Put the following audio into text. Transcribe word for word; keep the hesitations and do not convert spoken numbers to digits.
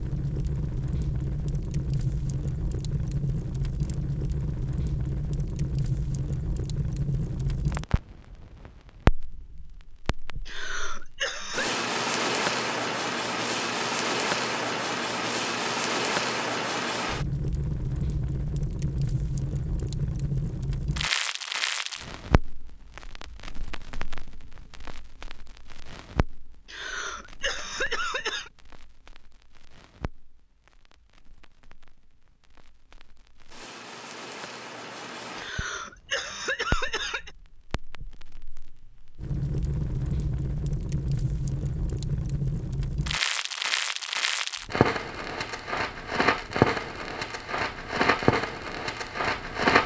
(no speech)